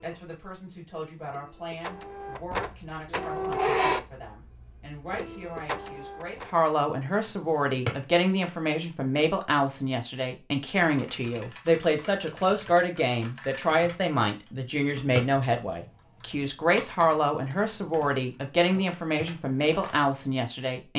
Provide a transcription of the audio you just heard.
As for the persons who told you about our plan, words cannot express enough respect for them. And right here I accuse Grace Harlow and her sorority of getting the information from Mabel Allison yesterday and carrying it to you. They played such a close-guarded game that try as they might, the juniors made no headway. Accuse Grace Harlow and her sorority of getting the information from Mabel Allison yesterday